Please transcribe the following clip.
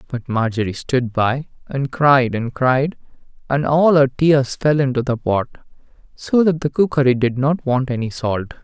But Marjorie stood by and cried, and all her tears fell into the pot, so that the cookery did not want any salt.